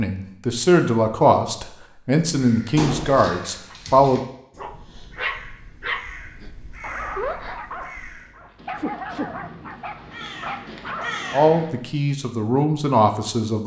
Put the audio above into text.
The Sieur de Lacoste, ensign in the King's Guards, followed. All the keys of the rooms and offices of